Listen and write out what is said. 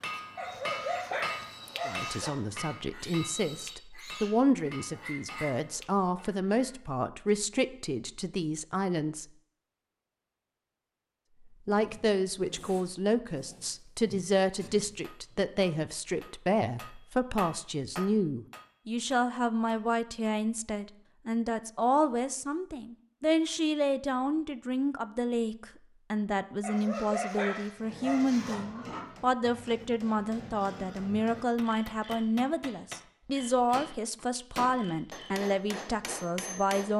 Writers on the subject insist the wanderings of these birds are, for the most part, restricted to these islands. Like those which cause locusts to desert a district that they have stripped bare for pastures new. You shall have my white hair instead, and that's always something. Then she lay down to drink up the lake, and that was an impossibility for a human being. But the afflicted mother thought that a miracle might happen nevertheless. Dissolve his first parliament and levied taxes by his own